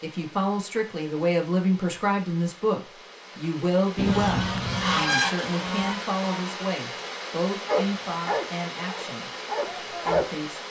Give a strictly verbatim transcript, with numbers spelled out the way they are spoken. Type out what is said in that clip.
If you follow strictly the way of living prescribed in this book, you will be well, and you certainly can follow this way, both in thought and action, and face